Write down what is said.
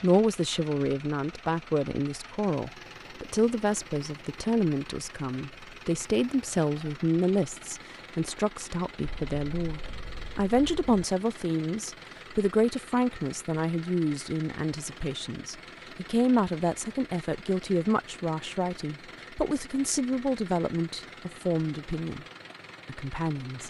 nor was the chivalry of Nantes backward in this quarrel, but till the vespers of the tournament was come, they stayed themselves within the lists, and struck stoutly for their lord. I ventured upon several themes with a greater frankness than I had used in anticipations. It came out of that second effort guilty of much rash writing, but with considerable development of formed opinion. A companion said,